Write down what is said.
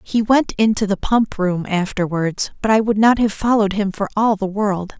He went into the pump room afterwards, but I would not have followed him for all the world.